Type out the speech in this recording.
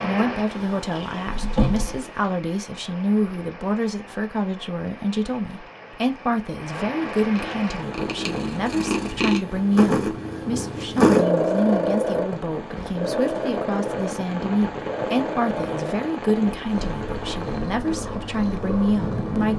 When I went back to the hotel, I asked Mrs. Allardyce if she knew who the boarders at Fir Cottage were, and she told me. Aunt Martha is very good and kind to me, but she will never stop trying to bring me up. Miss Shelmardine was leaning against the old boat, but came swiftly across to the sand to meet me. Aunt Martha is very good and kind to me, but she will never stop trying to bring me up. My